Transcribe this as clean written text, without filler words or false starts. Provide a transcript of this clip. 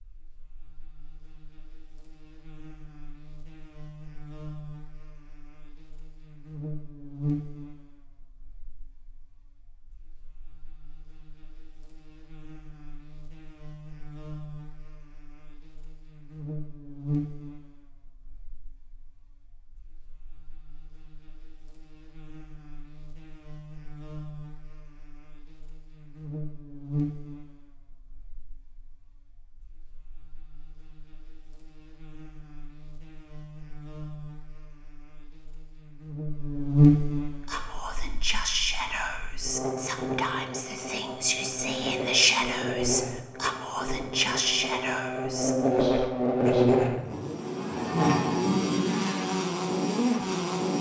Just shadows. Sometimes the things you see in the shadows are more than just shadows.